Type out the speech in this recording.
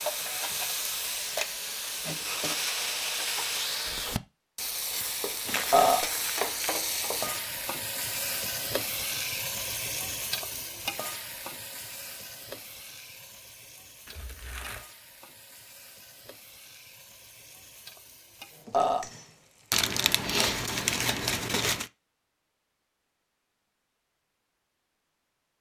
(no speech)